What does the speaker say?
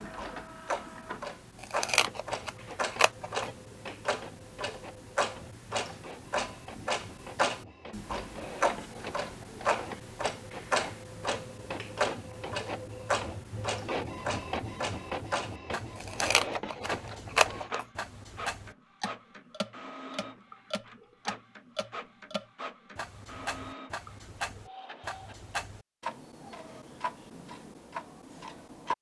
(no speech)